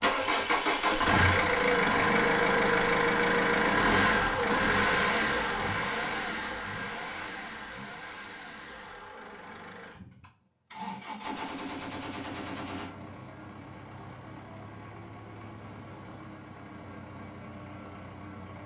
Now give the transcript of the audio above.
(no speech)